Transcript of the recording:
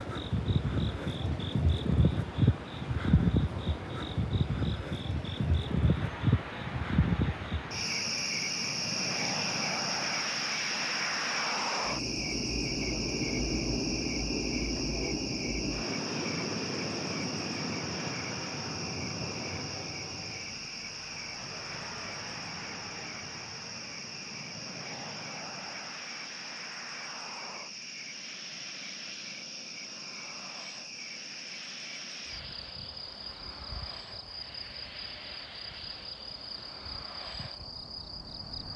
(no speech)